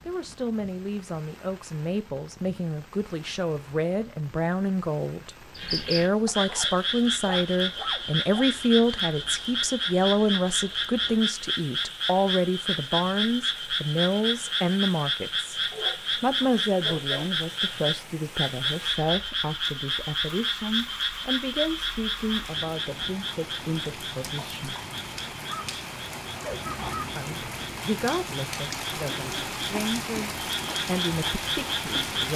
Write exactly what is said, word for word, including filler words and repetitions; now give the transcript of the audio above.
There were still many leaves on the oaks and maples, making a goodly show of red and brown and gold. The air was like sparkling cider, and every field had its heaps of yellow and russet good things to eat, all ready for the barns, the mills, and the markets. Mademoiselle Bourienne was the first to recover herself after this apparition, and began speaking about the princess indisposition. Regardless of whether strangers, and in a particular